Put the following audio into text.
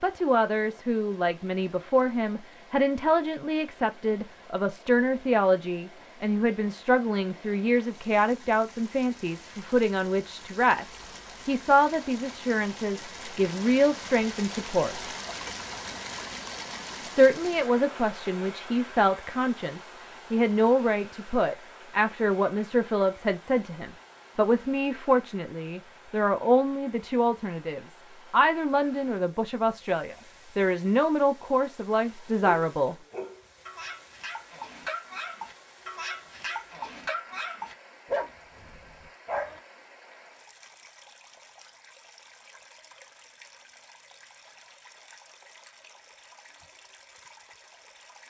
but to others who, like many before him, had intelligently accepted of a sterner theology, and who had been struggling through years of chaotic doubts and fancies for footing on which to rest, he saw that these assurances gave real strength and support. Certainly it was a question which he felt conscious he had no right to put, after what Mr. Phillips had said to him. But with me, fortunately, there are only the two alternatives, either London or the bush of Australia. There is no middle course of life desirable.